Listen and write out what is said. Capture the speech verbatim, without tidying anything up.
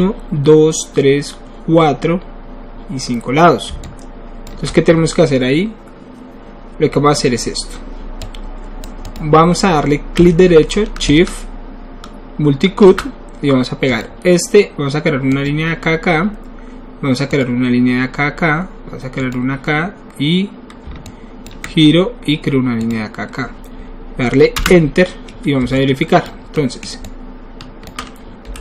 uno, dos, tres, cuatro y cinco lados. Entonces, ¿qué tenemos que hacer ahí? Lo que vamos a hacer es esto. Vamos a darle clic derecho, Shift, Multicut, y vamos a pegar este. Vamos a crear una línea de acá a acá. Vamos a crear una línea de acá a acá. Vamos a crear una acá y giro y creo una línea de acá a acá. Darle Enter y vamos a verificar. Entonces,